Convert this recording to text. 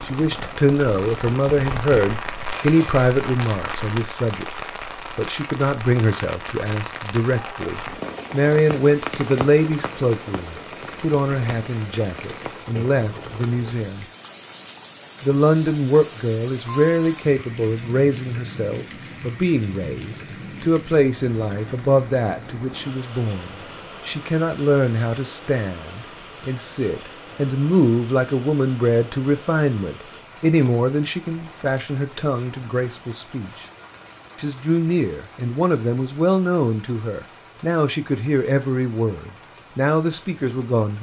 She wished to know if her mother had heard any private remarks on this subject, but she could not bring herself to ask directly. Marian went to the ladies' cloakroom, put on her hat and jacket, and left the museum. The London work-girl is rarely capable of raising herself, or being raised, to a place in life above that to which she was born. She cannot learn how to stand and sit and move like a woman bred to refinement, any more than she can fashion her tongue to graceful speech. 'Tis drew near, and one of them was well known to her. Now she could hear every word. Now the speakers were gone.